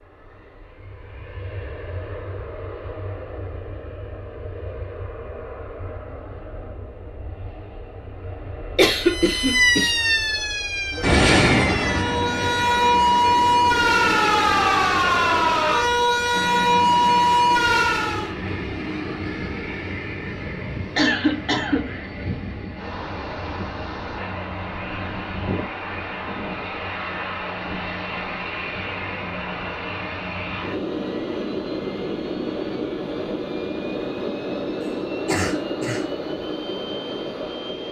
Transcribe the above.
(no speech)